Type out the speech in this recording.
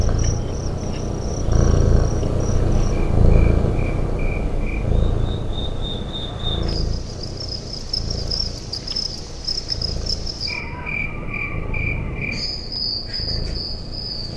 (no speech)